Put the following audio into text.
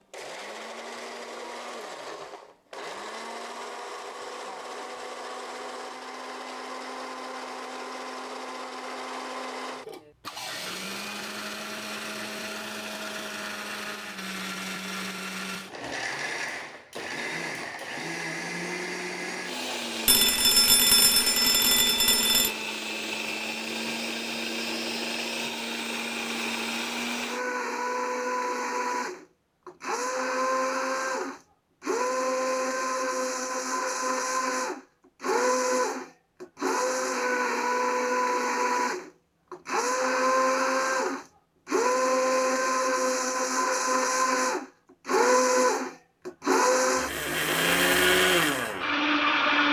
(no speech)